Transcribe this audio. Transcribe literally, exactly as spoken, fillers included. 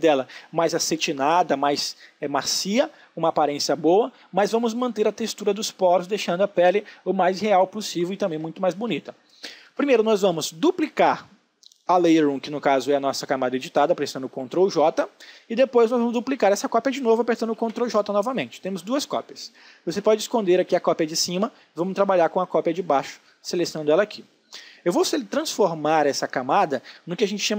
dela mais acetinada, mais é, macia, uma aparência boa, mas vamos manter a textura dos poros, deixando a pele o mais real possível e também muito mais bonita. Primeiro nós vamos duplicar a Layer um, que no caso é a nossa camada editada, pressionando control J, e depois nós vamos duplicar essa cópia de novo, apertando control J novamente. Temos duas cópias. Você pode esconder aqui a cópia de cima, vamos trabalhar com a cópia de baixo, selecionando ela aqui. Eu vou transformar essa camada no que a gente chama